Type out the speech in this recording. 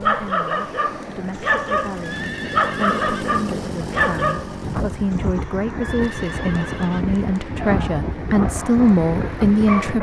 domestic rebellion, and surrender to his plan, but he enjoyed great resources in his army and treasure, and still more in the